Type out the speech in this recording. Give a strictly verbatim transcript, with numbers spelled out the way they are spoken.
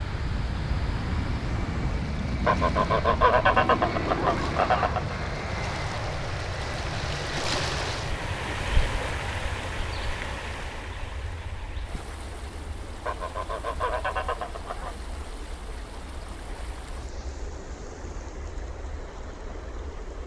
(no speech)